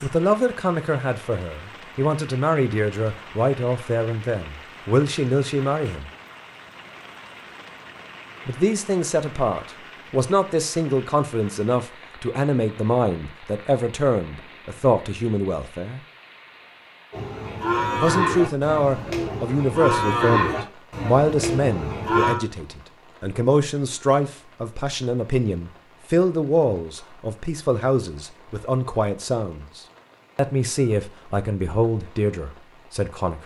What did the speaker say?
With the love that Connachar had for her, he wanted to marry Deirdre right off there and then. Will she marry him? But these things set apart, was not this single confidence enough to animate the mind that ever turned a thought to human welfare? Was in truth an hour of universal ferment. Wildest men were agitated, and commotion, strife of passion and opinion filled the walls of peaceful houses with unquiet sounds. "Let me see if I can behold Deirdre," said Connachar.